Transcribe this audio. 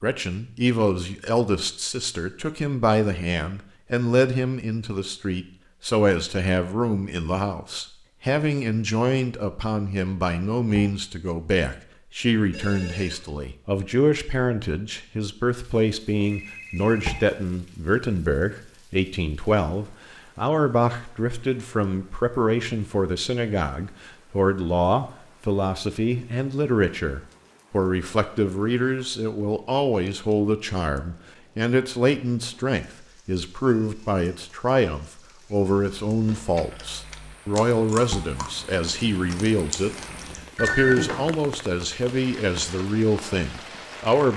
Gretchen, Ivo's eldest sister, took him by the hand and led him into the street so as to have room in the house. Having enjoined upon him by no means to go back, she returned hastily. Of Jewish parentage, his birthplace being Nordstetten, Württemberg, 1812, Auerbach drifted from preparation for the synagogue toward law, philosophy, and literature. For reflective readers, it will always hold a charm, and its latent strength is proved by its triumph over its own faults. Royal residence, as he reveals it, appears almost as heavy as the real thing. Auerbach